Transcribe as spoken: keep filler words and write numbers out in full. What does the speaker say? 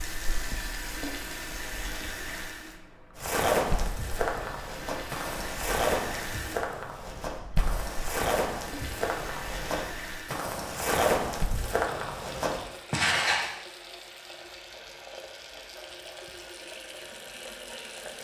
(no speech)